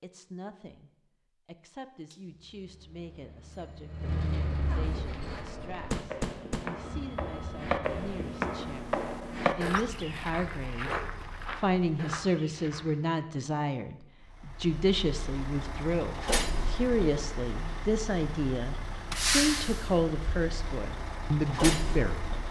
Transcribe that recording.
it's nothing, except as you choose to make it a subject of characterization that distracts. I seated myself in the nearest chair, and Mr. Hargrave, finding his services were not desired, judiciously withdrew. Curiously, this idea soon took hold of Hurstwood. The good fairy